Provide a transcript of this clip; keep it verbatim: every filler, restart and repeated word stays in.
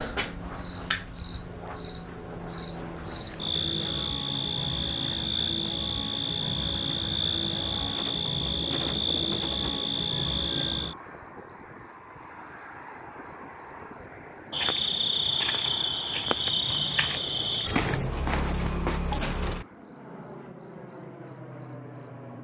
(no speech)